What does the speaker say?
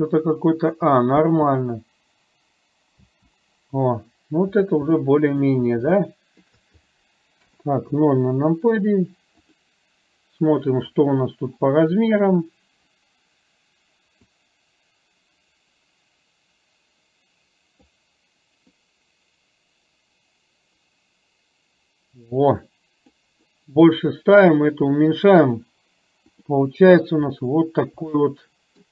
Это какой-то... нормально. О, вот это уже более-менее, да? Так, 0 на нампаде. Смотрим, что у нас тут по размерам. Во. Больше ставим, это уменьшаем. Получается у нас вот такой вот